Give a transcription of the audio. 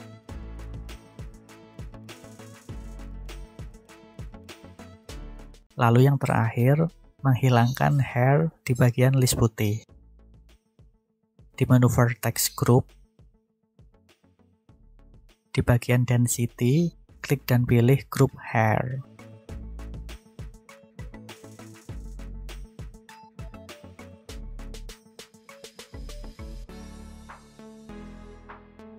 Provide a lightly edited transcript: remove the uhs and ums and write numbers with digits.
Lalu yang terakhir, menghilangkan hair di bagian list putih. Di menu vertex group, di bagian density, klik dan pilih group hair.